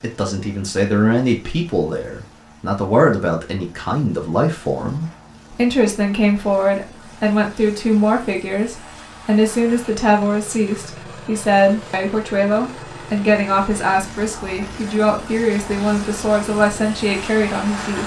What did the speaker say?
It doesn't even say there are any people there. Not a word about any kind of life form. Interest then came forward and went through 2 more figures, and as soon as the tabor ceased, he said, "Ay, Portuelo," and getting off his ass briskly, he drew out furiously one of the swords the licentiate carried on his youth.